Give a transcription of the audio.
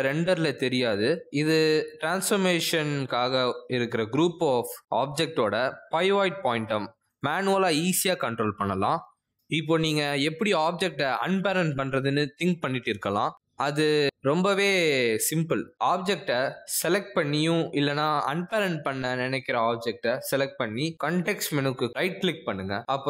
ரெண்டர்ல தெரியாது. இது டிரான்ஸ்ஃபர்மேஷனுக்காக இருக்கிற குரூப் ஆஃப் ஆப்ஜெக்டோட பைவாய்ட் பாயிண்டம் மேனுவலாக ஈஸியாக கண்ட்ரோல் பண்ணலாம். இப்போ நீங்கள் எப்படி ஆப்ஜெக்டை அன்பேரண்ட் பண்ணுறதுன்னு திங்க் பண்ணிட்டு இருக்கலாம். அது ரொம்பவே சிம்பிள். ஆப்ஜெக்டை செலக்ட் பண்ணியும் இல்லைனா அன்பேரண்ட் பண்ண நினைக்கிற ஆப்ஜெக்டை செலக்ட் பண்ணி கான்டெக்ஸ்ட் மெனுக்கு ரைட் கிளிக் பண்ணுங்க. அப்போ